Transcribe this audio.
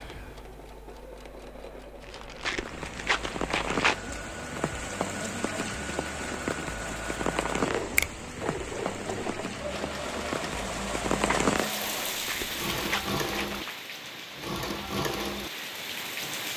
(no speech)